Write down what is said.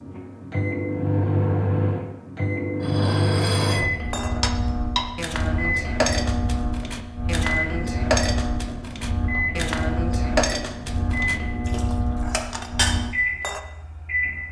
(no speech)